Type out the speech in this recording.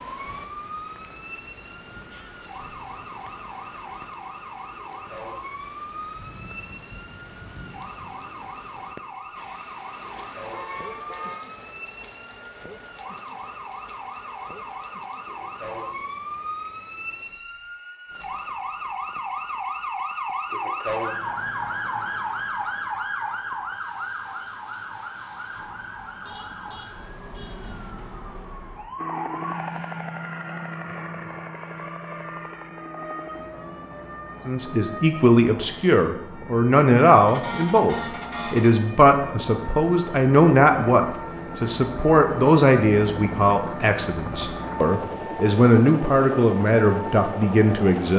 Is equally obscure, or none at all, in both. It is but a supposed I know not what to support those ideas we call accidents. Or is when a new particle of matter doth begin to exist,